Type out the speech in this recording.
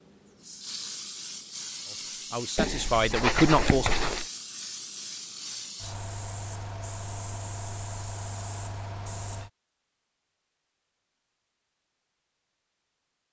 I was satisfied that we could not force...